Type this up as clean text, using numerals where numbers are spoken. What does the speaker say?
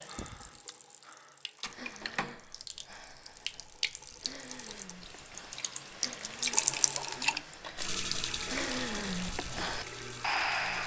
(no speech)